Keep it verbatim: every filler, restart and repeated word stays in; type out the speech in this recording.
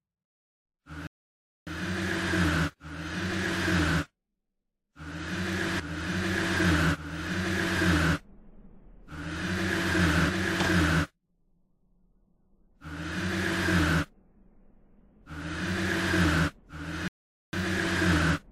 (no speech)